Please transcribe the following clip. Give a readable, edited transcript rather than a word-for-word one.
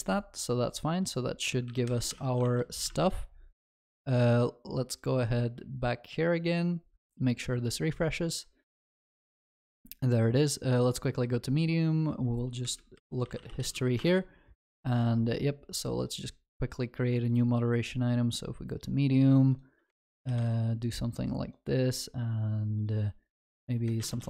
that, so that's fine. So that should give us our stuff. Let's go ahead back here again, make sure this refreshes. And there it is. Let's quickly go to Medium. We'll just look at history here. And yep, so let's just quickly create a new moderation item. So if we go to Medium, do something like this, and maybe something